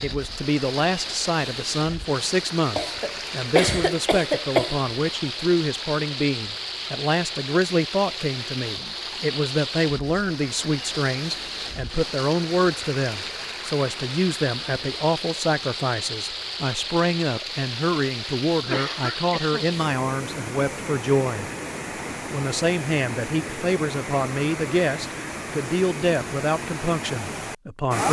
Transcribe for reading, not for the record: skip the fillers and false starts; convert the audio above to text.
It was to be the last sight of the sun for 6 months, and this was the spectacle upon which he threw his parting beam. At last a grisly thought came to me. It was that they would learn these sweet strains and put their own words to them, so as to use them at the awful sacrifices. I sprang up, and hurrying toward her, I caught her in my arms and wept for joy. When the same hand that heaped favors upon me, the guest, could deal death without compunction upon